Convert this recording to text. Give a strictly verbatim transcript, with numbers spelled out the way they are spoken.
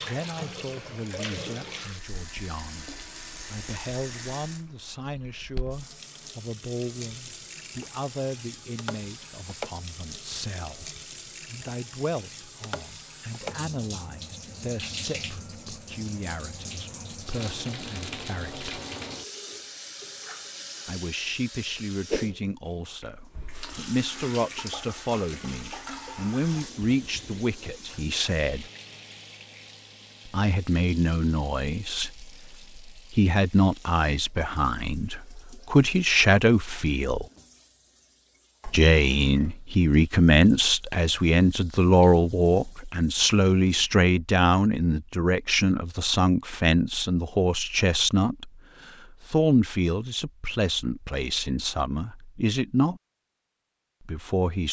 Then I thought of Eliza and Georgiana. I beheld one the cynosure of a ballroom, the other the inmate of a convent cell, and I dwelt on and analysed their separate peculiarities of person and character. I was sheepishly retreating also, but Mister Rochester followed me, and when we reached the wicket, he said, I had made no noise. He had not eyes behind. Could his shadow feel? Jane, he recommenced, as we entered the laurel walk, and slowly strayed down in the direction of the sunk fence and the horse-chestnut. Thornfield is a pleasant place in summer, is it not? Before he